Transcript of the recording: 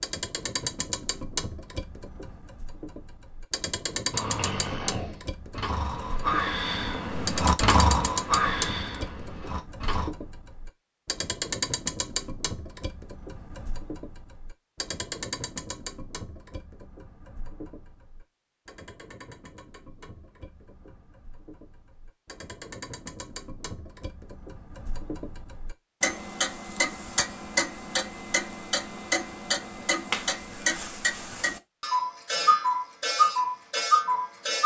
(no speech)